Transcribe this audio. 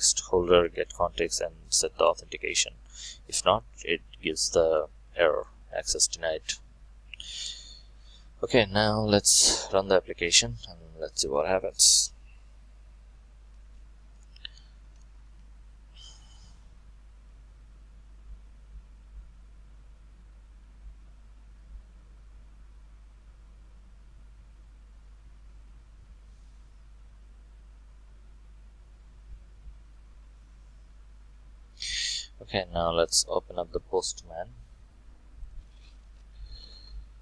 text holder get context and set the authentication. If not, it gives the error, access denied. Okay, now let's run the application and let's see what happens. Okay, now let's open up the Postman.